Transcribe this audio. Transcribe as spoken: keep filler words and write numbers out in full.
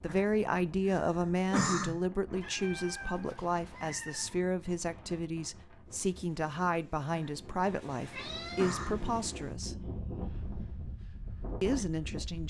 The very idea of a man who deliberately chooses public life as the sphere of his activities, seeking to hide behind his private life, is preposterous. He is an interesting